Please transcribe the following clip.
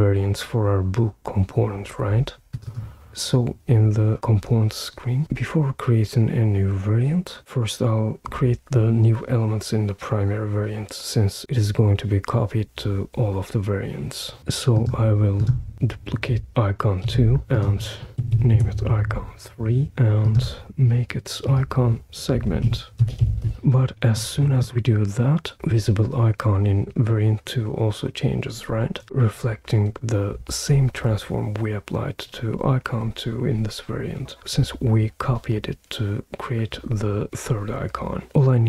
variants for our book component, right? So in the component screen, before creating a new variant, first I'll create the new elements in the primary variant, since it is going to be copied to all of the variants. So I will duplicate icon 2 and name it icon 3 and make its icon segment. But as soon as we do that, visible icon in variant 2 also changes, right? Reflecting the same transform we applied to icon 2 in this variant, since we copied it to create the third icon. All I need